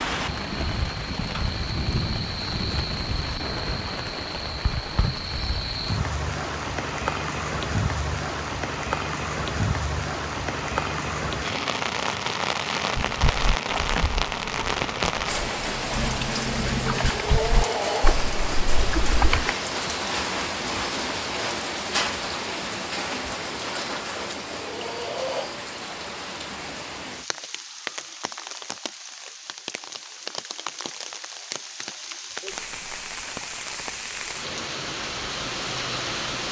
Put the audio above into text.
(no speech)